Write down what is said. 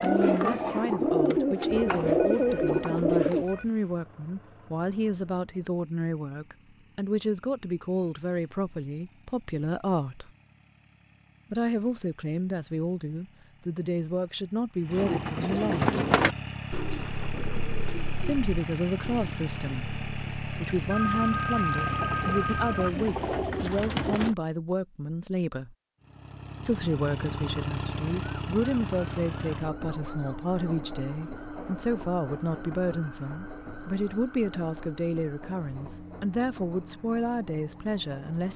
and in that side of art which is or ought to be done by the ordinary workman while he is about his ordinary work, and which has got to be called very properly popular art. But I have also claimed, as we all do, that the day's work should not be wearisome and long, simply because of the class system, which with one hand plunders and with the other wastes the wealth won by the workman's labour. Necessary work, as we should have to do, would in the first place take up but a small part of each day, and so far would not be burdensome, but it would be a task of daily recurrence, and therefore would spoil our day's pleasure unless